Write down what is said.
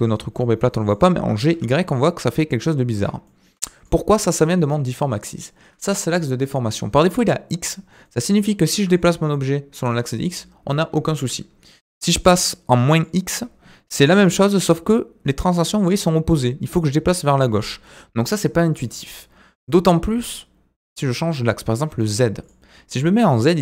que notre courbe est plate, on ne le voit pas, mais en GY, on voit que ça fait quelque chose de bizarre. Pourquoi ça vient de mon deform axis? Ça, c'est l'axe de déformation. Par défaut, il est à X. Ça signifie que si je déplace mon objet selon l'axe de X, on n'a aucun souci. Si je passe en moins X, c'est la même chose, sauf que les translations, vous voyez, sont opposées. Il faut que je déplace vers la gauche. Donc ça, c'est pas intuitif. D'autant plus si je change l'axe, par exemple le Z. Si je me mets en Z